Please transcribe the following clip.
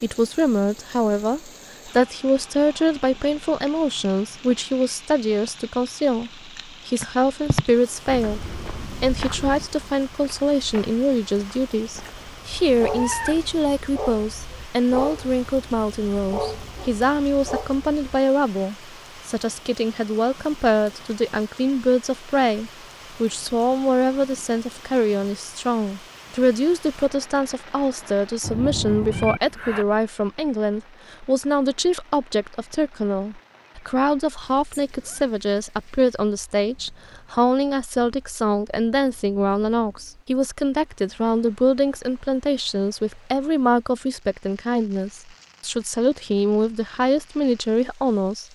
It was rumored, however, that he was tortured by painful emotions which he was studious to conceal. His health and spirits failed, and he tried to find consolation in religious duties. Here, in statue-like repose, an old wrinkled mountain rose. His army was accompanied by a rabble, such as Keating had well compared to the unclean birds of prey, which swarm wherever the scent of carrion is strong. To reduce the Protestants of Ulster to submission before Ed could arrive from England was now the chief object of Tyrconnell. Crowds of half-naked savages appeared on the stage, howling a Celtic song and dancing round an ox. He was conducted round the buildings and plantations with every mark of respect and kindness. Should salute him with the highest military honors.